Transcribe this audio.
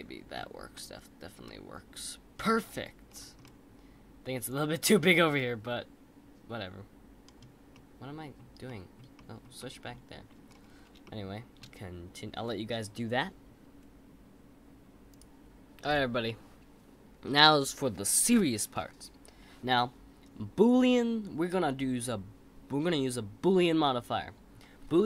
Maybe that works. That definitely works. Perfect. I think it's a little bit too big over here, but whatever. What am I doing? Oh, switch back there. Anyway, continue. I'll let you guys do that. Alright, everybody. Now is for the serious parts. Now, Boolean, we're gonna use a Boolean modifier.